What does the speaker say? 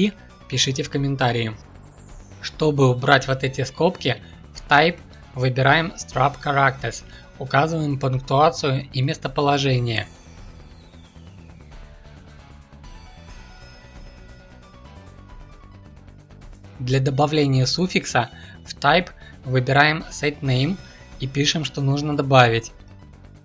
И пишите в комментарии. Чтобы убрать вот эти скобки, в Type выбираем Strap Characters, указываем пунктуацию и местоположение. Для добавления суффикса в Type выбираем Set Name и пишем, что нужно добавить.